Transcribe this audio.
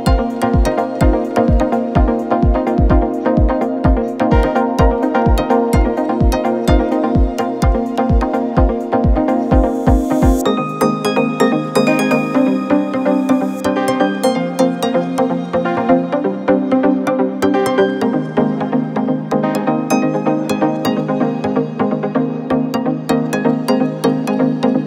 (no speech)